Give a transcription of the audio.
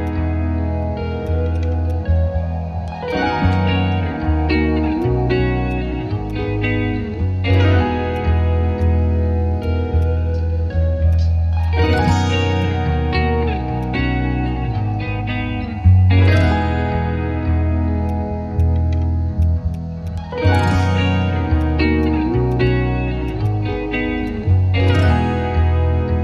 (no speech)